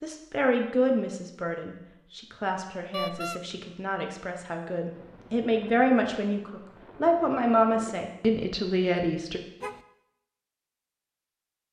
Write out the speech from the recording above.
"This is very good, Mrs. Burden." She clasped her hands as if she could not express how good. "It make very much when you cook, like what my mamma say in Italy at Easter."